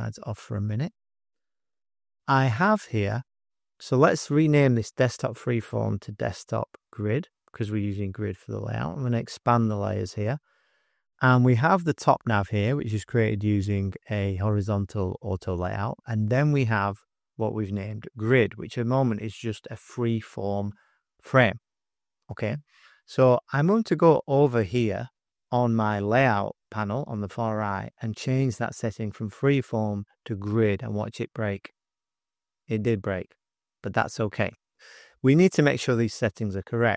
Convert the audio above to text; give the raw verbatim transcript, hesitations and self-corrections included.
Ads off for a minute. I have here, so let's rename this desktop freeform to desktop grid because we're using grid for the layout. I'm going to expand the layers here. And we have the top nav here, which is created using a horizontal auto layout. And then we have what we've named grid, which at the moment is just a freeform frame. Okay, so I'm going to go over here on my layout panel on the far right and change that setting from freeform to grid and watch it break. It did break, but that's okay. We need to make sure these settings are correct.